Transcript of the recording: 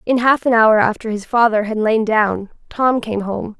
In half an hour after his father had lain down, Tom came home.